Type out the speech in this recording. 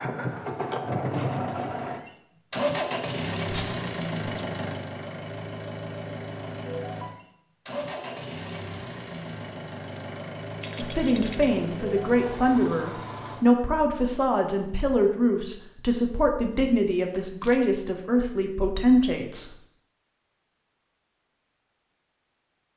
Fitting fame for the great Thunderer, no proud facades and pillared roofs to support the dignity of this greatest of earthly potentates.